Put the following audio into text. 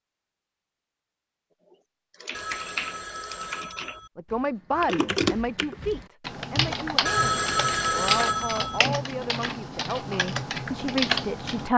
Let go my body, and my 2 feet, and my 2 hands, or I'll call all the other monkeys to help me. When she reached it, she